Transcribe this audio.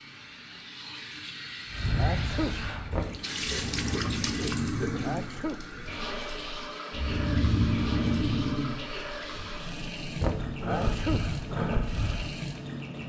Achoo! Achoo! Achoo!